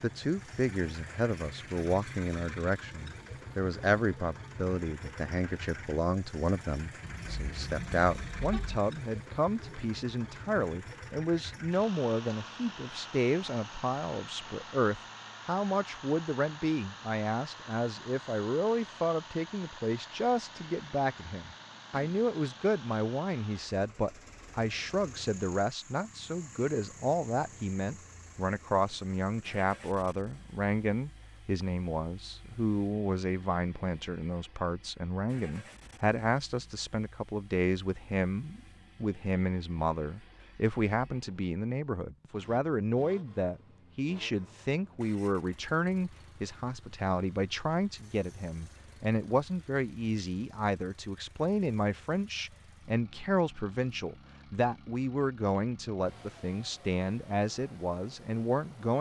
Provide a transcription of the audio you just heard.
The two figures ahead of us were walking in our direction. There was every probability that the handkerchief belonged to one of them, so we stepped out. One tub had come to pieces entirely and was no more than a heap of staves on a pile of split earth. How much would the rent be? I asked, as if I really thought of taking the place just to get back at him. I knew it was good, my wine, he said, but I shrugged, said the rest. Not so good as all that, he meant. Run across some young chap or other, Rangan, his name was, who was a vine planter in those parts, and Rangan had asked us to spend a couple of days with him and his mother, if we happened to be in the neighborhood. Was rather annoyed that he should think we were returning his hospitality by trying to get at him, and it wasn't very easy either to explain in my French and Carol's provincial that we were going to let the thing stand as it was and weren't going